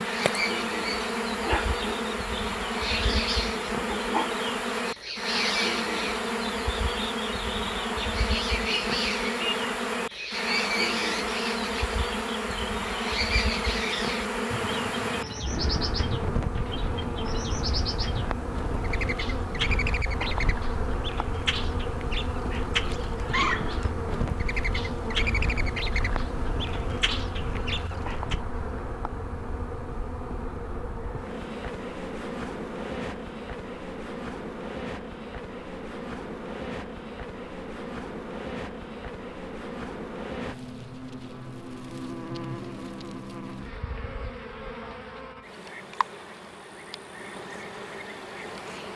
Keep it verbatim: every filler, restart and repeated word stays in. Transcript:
(no speech)